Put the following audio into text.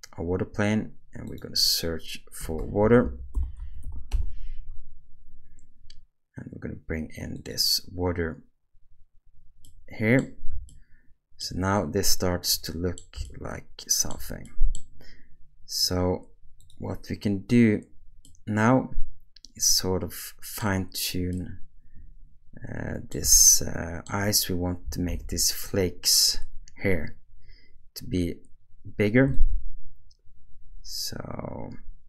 our water plane, and we're going to search for water. And we're going to bring in this water here. So now this starts to look like something. So what we can do now is sort of fine-tune this ice. We want to make these flakes here to be bigger. So